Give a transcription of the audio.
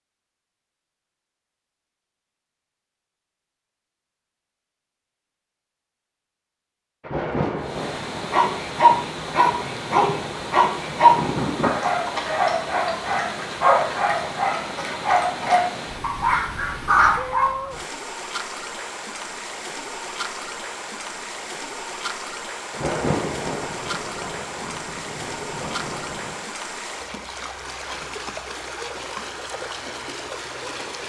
(no speech)